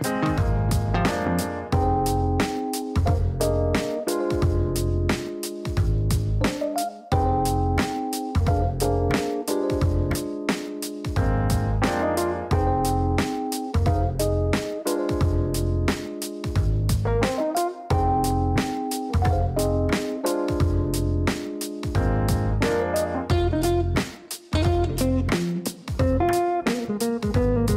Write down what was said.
(no speech)